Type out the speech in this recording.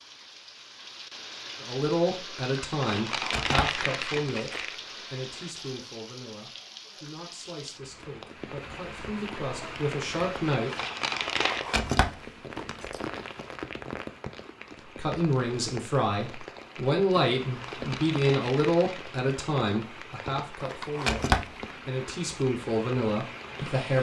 A little at a time, a half cupful milk, and a teaspoonful vanilla. Do not slice this cake, but cut through the crust with a sharp knife. Cut in rings and fry. When light, beat in a little at a time, a half cupful milk, and a teaspoonful vanilla with a hair